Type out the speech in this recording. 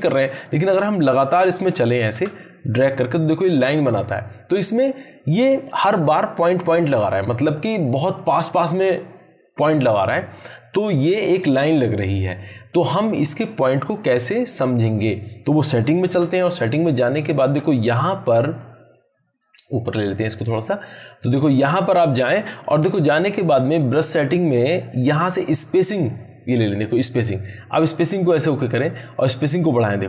कर रहे हैं, लेकिन अगर हम लगातार इसमें चले ऐसे ड्रैग करके तो देखो ये लाइन बनाता है। तो इसमें ये हर बार पॉइंट लगा रहा है, मतलब कि बहुत पास में पॉइंट लगा रहा है, तो ये एक लाइन लग रही है। तो हम इसके पॉइंट को कैसे समझेंगे, तो वो सेटिंग में चलते हैं और सेटिंग में जाने के बाद देखो यहाँ पर ऊपर ले लेते हैं इसको थोड़ा सा। तो देखो यहाँ पर आप जाएं और देखो जाने के बाद में ब्रश सेटिंग में यहाँ से स्पेसिंग ये ले लें, देखो स्पेसिंग। अब स्पेसिंग को ऐसे ओके करें और स्पेसिंग को बढ़ाएं।